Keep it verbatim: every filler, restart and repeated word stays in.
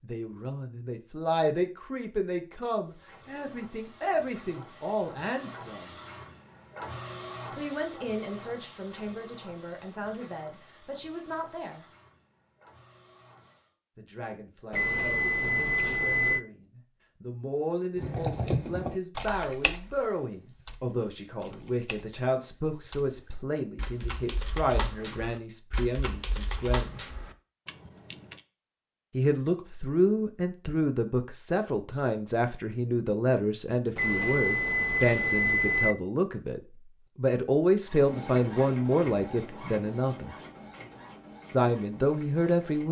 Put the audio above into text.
They run and they fly, they creep and they come. Everything, everything, all and some. So he went in and searched from chamber to chamber and found her bed, but she was not there. The dragonfly rose to his whirring. The mole in his moleskins left his burrowing burrowing. Although she called her wicked, the child spoke so as plainly to indicate pride in her granny's preeminence and strength. He had looked through and through the book several times after he knew the letters and a few words, fancying he could tell the look of it, but had always failed to find one more like it than another. Diamond, though he heard every word,